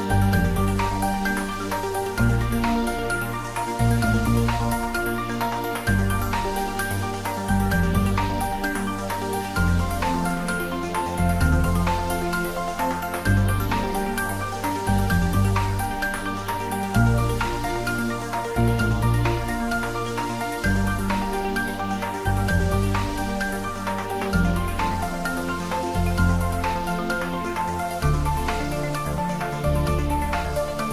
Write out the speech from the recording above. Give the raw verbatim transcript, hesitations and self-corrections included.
(no speech)